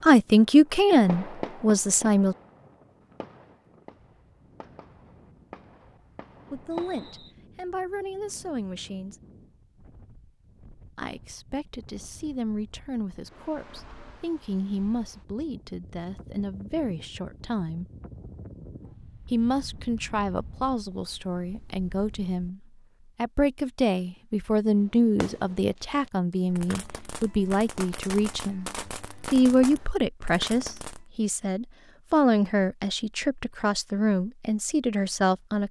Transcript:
I think you can, was the simultaneous with the lint, and by running the sewing machines. I expected to see them return with his corpse, thinking he must bleed to death in a very short time. He must contrive a plausible story and go to him at break of day, before the news of the attack on Viamede would be likely to reach him. "See where you put it, precious," he said, following her as she tripped across the room and seated herself on a